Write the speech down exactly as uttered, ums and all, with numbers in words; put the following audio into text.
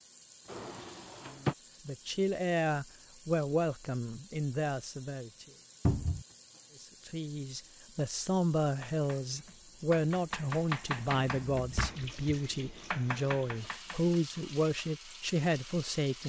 The chill air were welcome in their severity. The trees, the somber hills, were not haunted by the gods of beauty and joy, whose worship she had forsaken